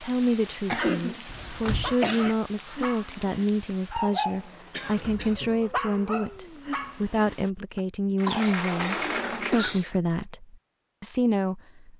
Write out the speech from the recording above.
Tell me the truth, please, for should you not look forward to that meeting with pleasure, I can contrive to undo it, without implicating you in any way. Trust me for that." "Orsino,